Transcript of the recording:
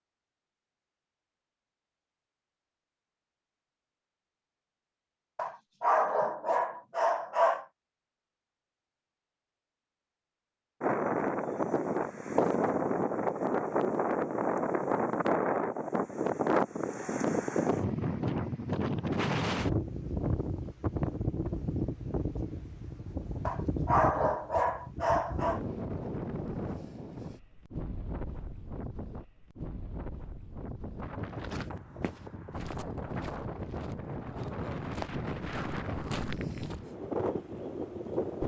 (no speech)